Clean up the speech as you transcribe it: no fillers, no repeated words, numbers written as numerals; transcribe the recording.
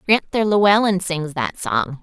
Grant Llewellyn sings that song.